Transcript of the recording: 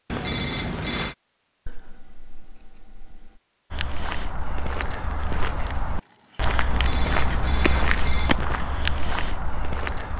(no speech)